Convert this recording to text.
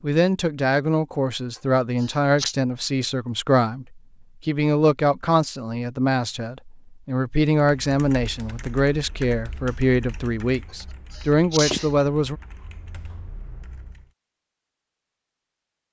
We then took diagonal courses throughout the entire extent of sea circumscribed, keeping a lookout constantly at the masthead, and repeating our examination with the greatest care for a period of 3 weeks, during which the weather was